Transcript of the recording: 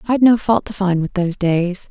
I'd no fault to find with those days.